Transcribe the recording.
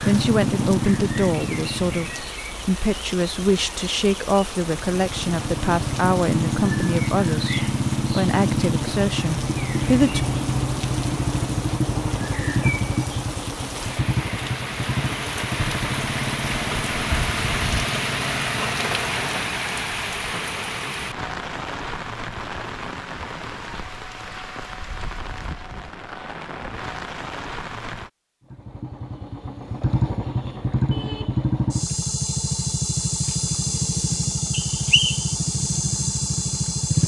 Then she went and opened the door with a sort of impetuous wish to shake off the recollection of the past hour in the company of others, or an active exertion. Hitherto